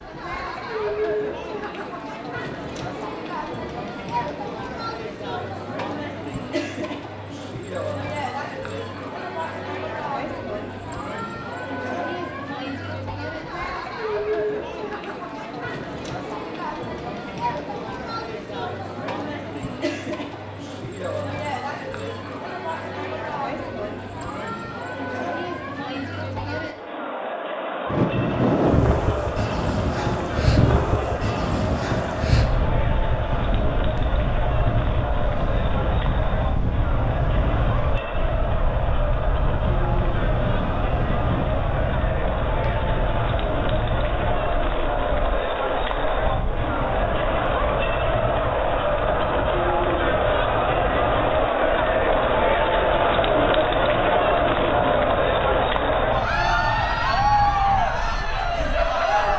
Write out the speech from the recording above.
(no speech)